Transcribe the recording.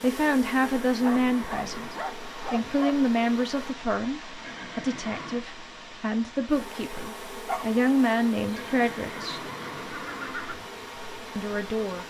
They found half a dozen men present, including the members of the firm, a detective, and the bookkeeper, a young man named Fredericks. Under a door.